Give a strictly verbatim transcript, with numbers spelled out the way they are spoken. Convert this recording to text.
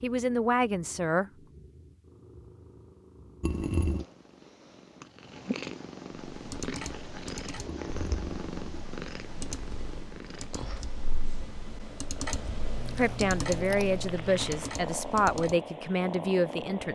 He was in the wagon, sir. Crept down to the very edge of the bushes at a spot where they could command a view of the entrance